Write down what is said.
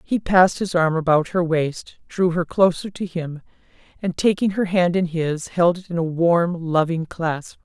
He passed his arm about her waist, drew her closer to him, and taking her hand in his, held it in a warm, loving clasp.